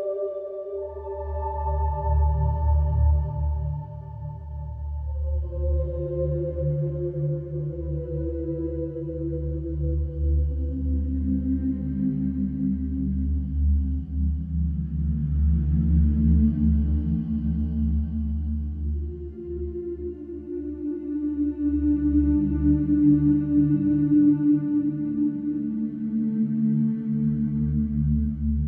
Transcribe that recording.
(no speech)